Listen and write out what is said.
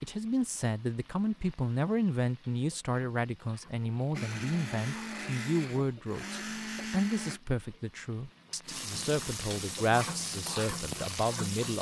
It has been said that the common people never invent new starter radicals any more than we invent new word roots. And this is perfectly true. The serpent holder grasps the serpent above the middle